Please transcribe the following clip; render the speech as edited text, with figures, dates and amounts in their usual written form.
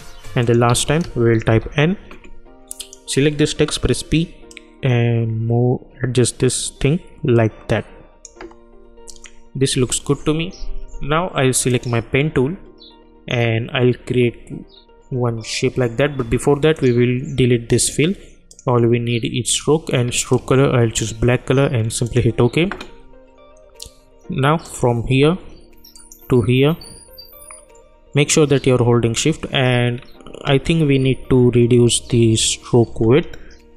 and the last time we will type N. Select this text, press P and adjust this thing like that. This looks good to me. Now I'll select my pen tool and I'll create one shape like that, but before that we will delete this fill. All we need is stroke, and stroke color I'll choose black color and simply hit OK. Now from here to here, make sure that you're holding shift, and I think we need to reduce the stroke width.